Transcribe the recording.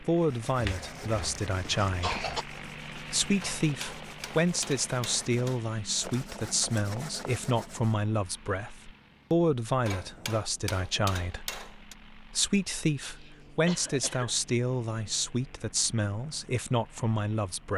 Forward, violet, thus did I chide. Sweet thief, whence didst thou steal thy sweet that smells, if not from my love's breath? Forward, violet, thus did I chide. Sweet thief, whence didst thou steal thy sweet that smells, if not from my love's breath?